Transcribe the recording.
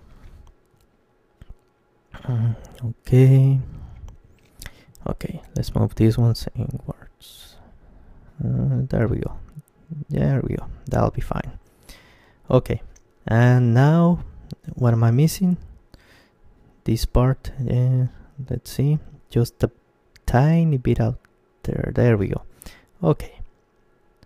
Okay, let's move these ones inwards. There we go. That'll be fine. Okay, and now what am I missing? This part. Let's see, just a tiny bit out there. There we go. Okay,